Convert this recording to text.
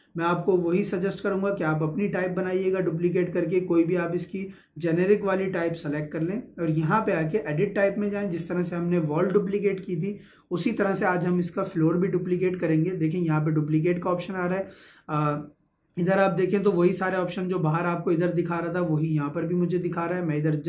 मैं आपको वही सजेस्ट करूंगा कि आप अपनी टाइप बनाइएगा डुप्लीकेट करके, कोई भी आप इसकी जेनेरिक वाली टाइप सेलेक्ट कर लें और यहाँ पे आके एडिट टाइप में जाएं। जिस तरह से हमने वॉल डुप्लीकेट की थी उसी तरह से आज हम इसका फ्लोर भी डुप्लीकेट करेंगे। देखें यहाँ पे डुप्लीकेट का ऑप्शन आ रहा है, इधर आप देखें तो वही सारे ऑप्शन जो बाहर आपको इधर दिखा रहा था वही यहाँ पर भी मुझे दिखा रहा है। मैं इधर